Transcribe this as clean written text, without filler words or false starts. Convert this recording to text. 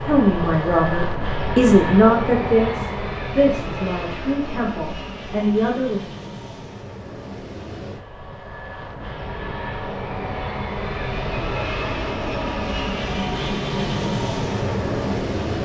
Tell me, my Robert, is it not that this is my true temple, and the other is...